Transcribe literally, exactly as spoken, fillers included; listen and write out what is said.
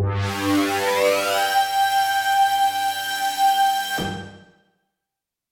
(no speech)